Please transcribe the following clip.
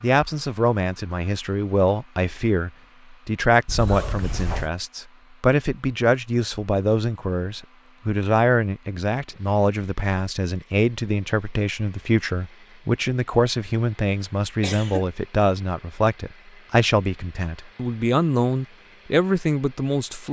The absence of romance in my history will, I fear, detract somewhat from its interests, but if it be judged useful by those inquirers who desire an exact knowledge of the past as an aid to the interpretation of the future, which in the course of human things must resemble if it does not reflect it, I shall be content. It would be unknown, everything but the most